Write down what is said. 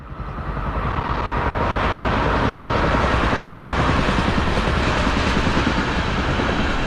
(no speech)